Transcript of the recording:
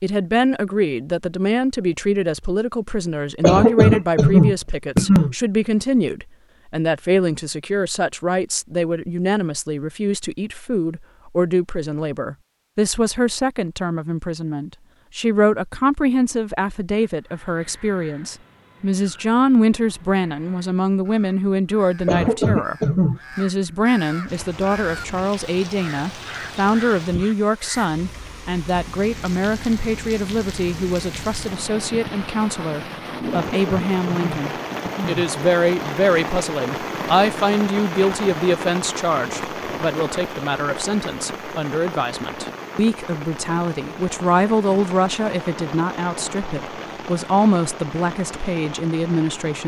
It had been agreed that the demand to be treated as political prisoners inaugurated by previous pickets should be continued, and that failing to secure such rights, they would unanimously refuse to eat food or do prison labor. This was her second term of imprisonment. She wrote a comprehensive affidavit of her experience. Mrs. John Winters Brannan was among the women who endured the Night of Terror. Mrs. Brannan is the daughter of Charles A. Dana, founder of the New York Sun, and that great American patriot of liberty who was a trusted associate and counselor of Abraham Lincoln. It is very, very puzzling. I find you guilty of the offense charged, but will take the matter of sentence under advisement. Week of brutality, which rivaled old Russia if it did not outstrip it, was almost the blackest page in the administration's